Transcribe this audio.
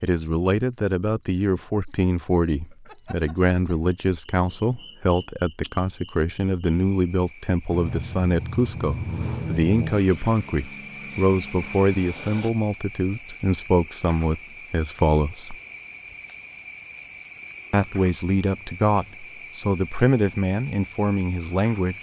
It is related that about the year 1440, at a grand religious council held at the consecration of the newly built Temple of the Sun at Cusco, the Inca Yupanqui rose before the assembled multitude and spoke somewhat as follows. Pathways lead up to God, so the primitive man, informing his language,